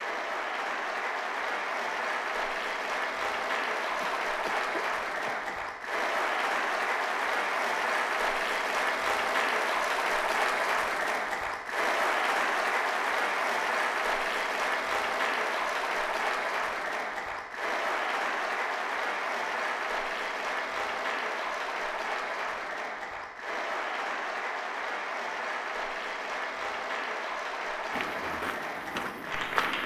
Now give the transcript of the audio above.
(no speech)